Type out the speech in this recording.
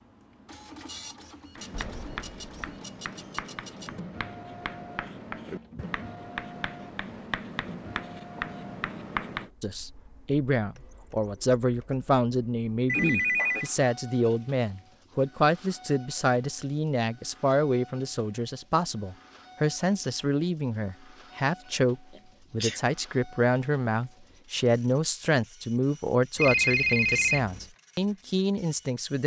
Jesus, Abraham, or whatever your confounded name may be," he said to the old man, who had quietly stood beside his lean nag as far away from the soldiers as possible. Her senses were leaving her. Half choked, with a tight grip round her mouth, she had no strength to move or to utter the faintest sound. The same keen instincts within